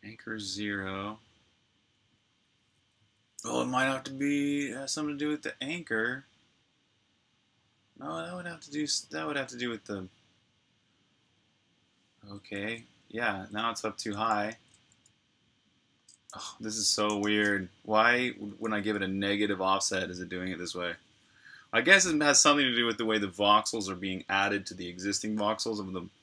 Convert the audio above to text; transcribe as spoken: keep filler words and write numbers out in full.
Anchor zero. Oh, it might have to be have something to do with the anchor. No, that would have to do that would have to do with the. Okay, yeah. Now it's up too high. Oh, this is so weird. Why, when I give it a negative offset, is it doing it this way? I guess it has something to do with the way the voxels are being added to the existing voxels of the